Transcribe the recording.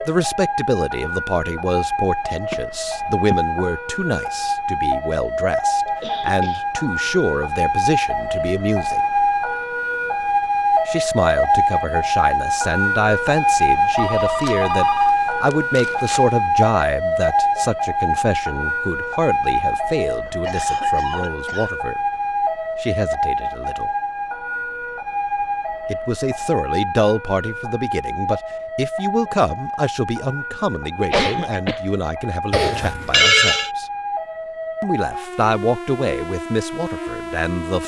The respectability of the party was portentous. The women were too nice to be well-dressed, and too sure of their position to be amusing. She smiled to cover her shyness, and I fancied she had a fear that I would make the sort of jibe that such a confession could hardly have failed to elicit from Rose Waterford. She hesitated a little. It was a thoroughly dull party from the beginning, but if you will come, I shall be uncommonly grateful, and you and I can have a little chat by ourselves. When we left, I walked away with Miss Waterford, and the